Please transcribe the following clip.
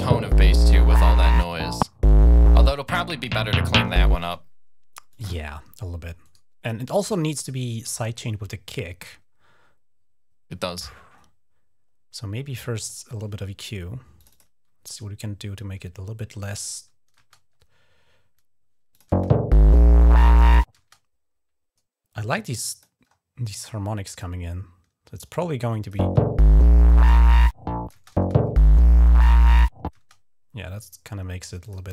tone of bass too with all that noise. Although it'll probably be better to clean that one up. Yeah, a little bit. And it also needs to be sidechained with the kick. It does. So maybe first a little bit of EQ. Let's see what we can do to make it a little bit less. I like these harmonics coming in. So it's probably going to be... Yeah, that kind of makes it a little bit...